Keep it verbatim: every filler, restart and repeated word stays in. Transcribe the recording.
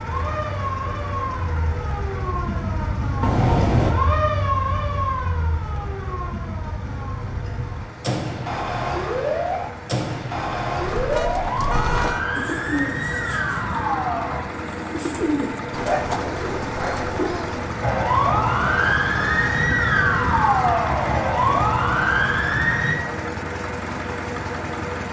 (no speech)